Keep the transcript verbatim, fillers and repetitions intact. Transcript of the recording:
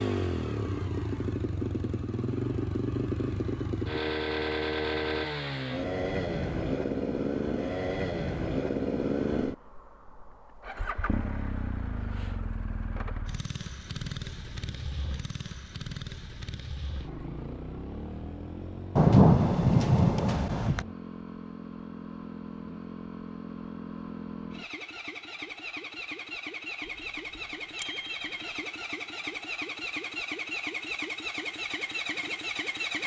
(no speech)